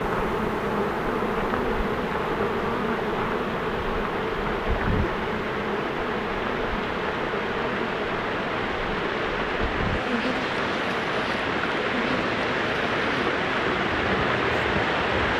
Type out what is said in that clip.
(no speech)